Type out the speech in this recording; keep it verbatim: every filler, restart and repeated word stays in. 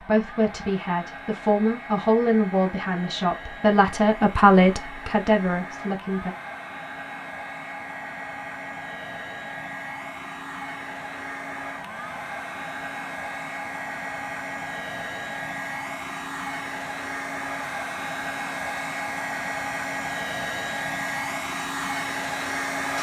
Both were to be had, the former a hole in the wall behind the shop, the latter a pallid, cadaverous-looking person.